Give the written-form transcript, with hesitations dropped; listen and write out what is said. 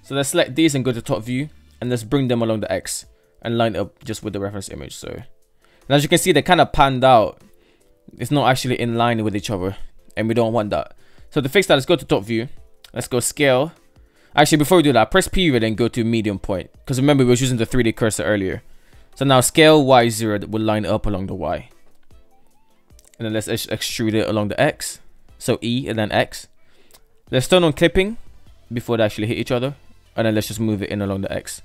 So let's select these and go to top view, and let's bring them along the X and line it up just with the reference image. So, and as you can see, they're kind of panned out. It's not actually in line with each other, and we don't want that. So to fix that, let's go to top view. Let's go scale. Actually, before we do that, press period and go to medium point, because remember we were using the 3D cursor earlier. So now scale Y0 will line up along the Y. And then let's extrude it along the X. So E and then X. Let's turn on clipping before they actually hit each other. And then let's just move it in along the X.